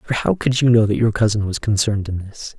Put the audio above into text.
For how could you know that your cousin was concerned in this?